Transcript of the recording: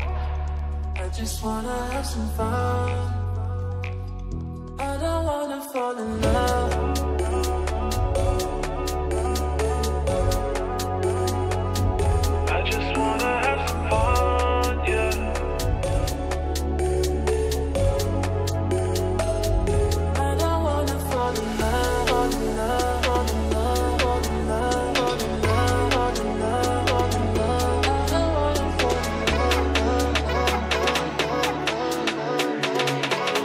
I just wanna have some fun. I don't wanna fall in love. I just wanna have some fun, yeah. I don't wanna fall in love, fall in love, fall in love, fall in love, fall in love, fall in love, fall in love. I don't wanna fall in love.